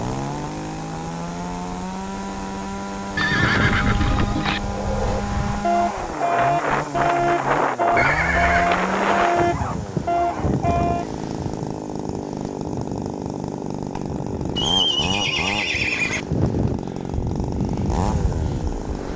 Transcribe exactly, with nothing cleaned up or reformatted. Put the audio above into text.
(no speech)